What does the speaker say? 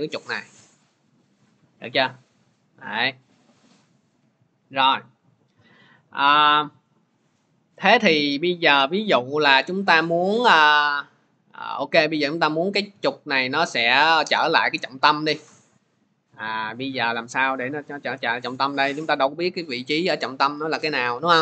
cái trục này, được chưa? Đấy. Rồi. Thế thì bây giờ ví dụ là chúng ta muốn ok, bây giờ chúng ta muốn cái trục này nó sẽ trở lại cái trọng tâm đi. Bây giờ làm sao để nó trở trọng tâm đây? Chúng ta đâu có biết cái vị trí ở trọng tâm nó là cái nào, đúng không?